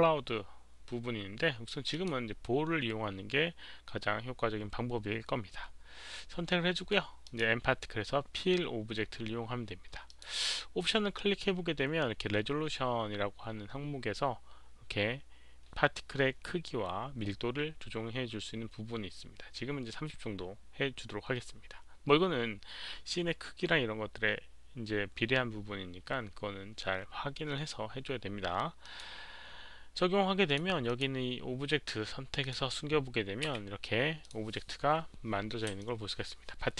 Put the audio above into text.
클라우드 부분이 있는데 우선 지금은 이제 보를 이용하는 게 가장 효과적인 방법일 겁니다. 선택을 해주고요. 이제 엠파티클에서 필 오브젝트를 이용하면 됩니다. 옵션을 클릭해 보게 되면 이렇게 레졸루션이라고 하는 항목에서 이렇게 파티클의 크기와 밀도를 조정해 줄 수 있는 부분이 있습니다. 지금은 이제 30 정도 해 주도록 하겠습니다. 뭐 이거는 씬의 크기랑 이런 것들에 이제 비례한 부분이니까 그거는 잘 확인을 해서 해줘야 됩니다. 적용하게 되면 여기는 이 오브젝트 선택해서 숨겨보게 되면 이렇게 오브젝트가 만들어져 있는 걸 볼 수가 있습니다.